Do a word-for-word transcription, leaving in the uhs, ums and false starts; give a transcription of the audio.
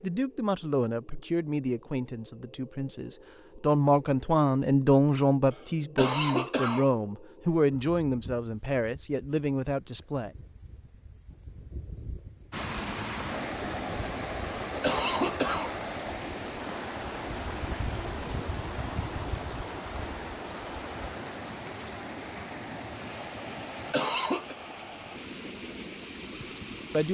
The Duc de Matalona procured me the acquaintance of the two princes, Don Marc-Antoine and Don Jean-Baptiste Borghese from Rome, who were enjoying themselves in Paris, yet living without display.